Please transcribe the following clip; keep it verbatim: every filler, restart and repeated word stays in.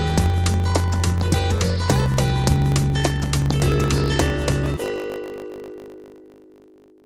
(no speech)